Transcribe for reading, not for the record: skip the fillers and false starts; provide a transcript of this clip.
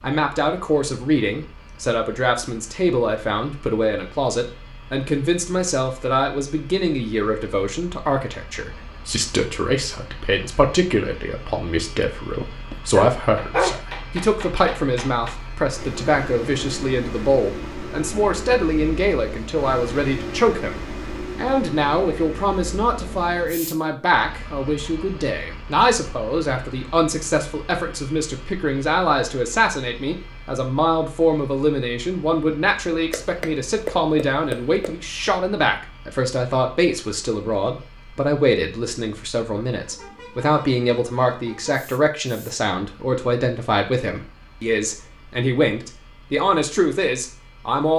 I mapped out a course of reading, set up a draftsman's table I'd found, put away in a closet, and convinced myself that I was beginning a year of devotion to architecture. Sister Teresa depends particularly upon Miss Devereux, so I've heard, sir. He took the pipe from his mouth, pressed the tobacco viciously into the bowl, and swore steadily in Gaelic until I was ready to choke him. And now, if you'll promise not to fire into my back, I'll wish you good day. Now, I suppose, after the unsuccessful efforts of Mr. Pickering's allies to assassinate me, as a mild form of elimination, one would naturally expect me to sit calmly down and wait to be shot in the back. At first I thought Bates was still abroad, but I waited, listening for several minutes, without being able to mark the exact direction of the sound, or to identify it with him. He is, and he winked. The honest truth is, I'm all